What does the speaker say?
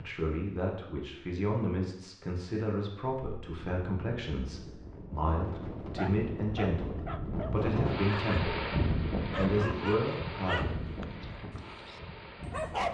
Surely that which physiognomists consider as proper to fair complexions, mild, timid, and gentle, but it hath been tempered, and as it were hardened.